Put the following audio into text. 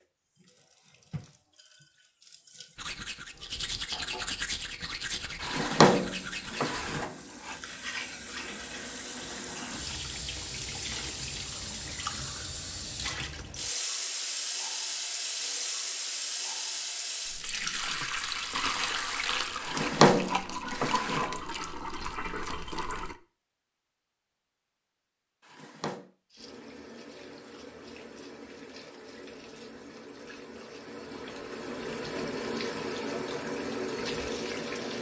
(no speech)